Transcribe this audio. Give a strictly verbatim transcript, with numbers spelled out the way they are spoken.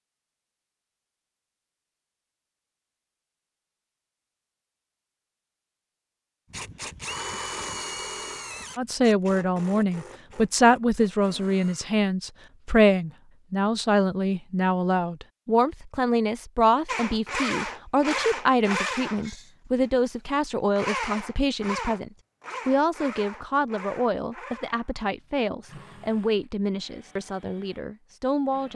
Not say a word all morning, but sat with his rosary in his hands, praying, now silently, now aloud. Warmth, cleanliness, broth, and beef tea are the chief items of treatment, with a dose of castor oil if constipation is present. We also give cod liver oil if the appetite fails and weight diminishes. For Southern leader, Stonewall